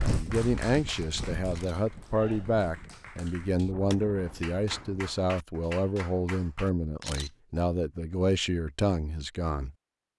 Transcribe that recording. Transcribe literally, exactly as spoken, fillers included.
I'm getting anxious to have the hut party back and begin to wonder if the ice to the south will ever hold in permanently now that the glacier tongue is gone.